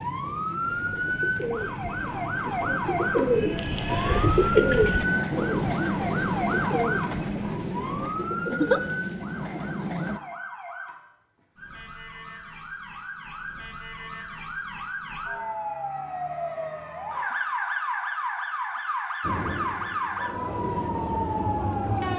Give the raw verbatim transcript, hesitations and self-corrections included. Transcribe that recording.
(no speech)